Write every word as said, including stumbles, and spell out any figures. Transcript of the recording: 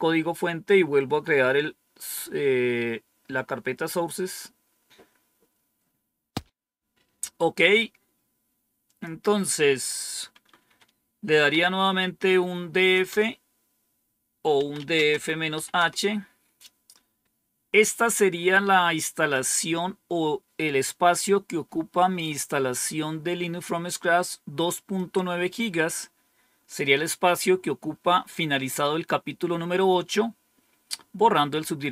código fuente y vuelvo a crear el, eh, la carpeta sources. Ok. Entonces le daría nuevamente un df o un df-h. Esta sería la instalación o el espacio que ocupa mi instalación de Linux from Scratch, dos punto nueve gigas. Sería el espacio que ocupa finalizado el capítulo número ocho, borrando el subdirectorio.